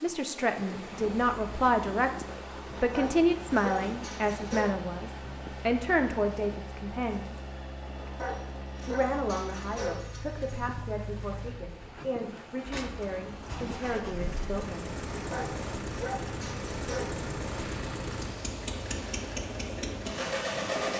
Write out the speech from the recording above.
Mr. Stretton did not reply directly, but continued smiling, as his manner was, and turned toward David's companion. He ran along the highroad, took the path he had before taken, and, reaching the ferry, interrogated the boatman.